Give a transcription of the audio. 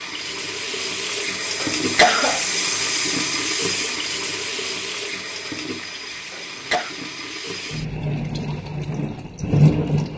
(no speech)